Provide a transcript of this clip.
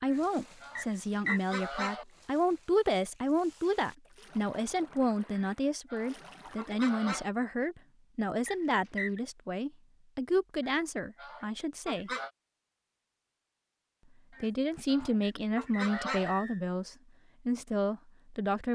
"I won't," says young Amelia Pratt. "I won't do this. I won't do that." Now isn't "won't" the naughtiest word that anyone has ever heard? Now isn't that the rudest way? A goop could answer, I should say. They didn't seem to make enough money to pay all the bills, and still, the doctor